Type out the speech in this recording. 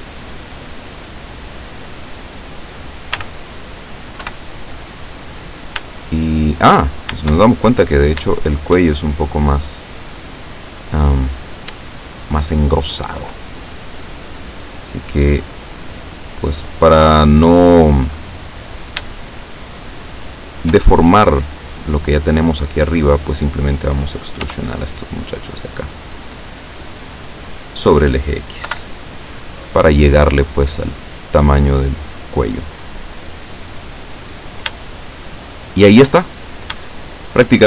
Y pues nos damos cuenta que de hecho el cuello es un poco más más engrosado, así que pues para no deformar lo que ya tenemos aquí arriba, pues simplemente vamos a extrusionar a estos muchachos de acá sobre el eje X para llegarle pues al tamaño del cuello. Y ahí está, prácticamente